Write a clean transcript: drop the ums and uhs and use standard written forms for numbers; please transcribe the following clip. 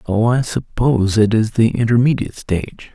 Oh, I suppose it is the intermediate stage.